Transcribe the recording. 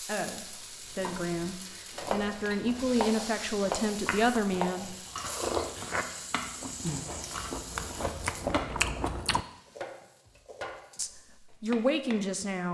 said Graham. And after an equally ineffectual attempt at the other man, "You're waking just now."